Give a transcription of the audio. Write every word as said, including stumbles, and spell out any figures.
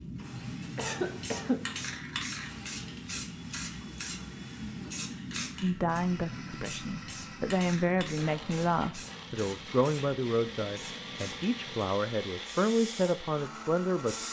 Dying breath expressions, but they invariably make me laugh. Fiddles growing by the roadside, and each flower head was firmly set upon its slender but